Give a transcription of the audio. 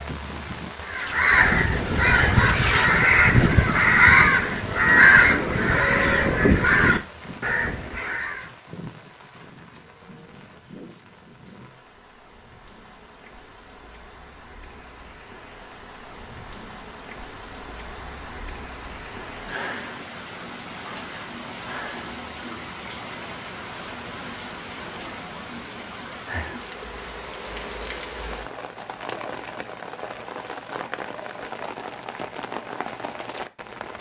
(no speech)